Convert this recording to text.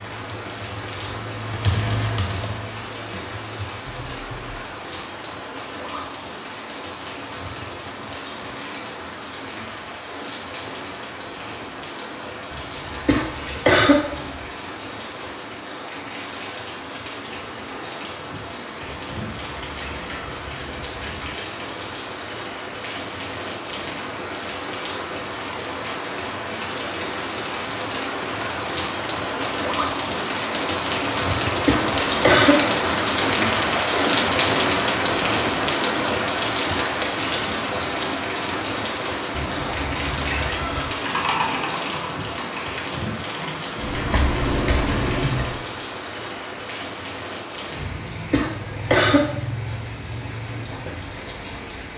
(no speech)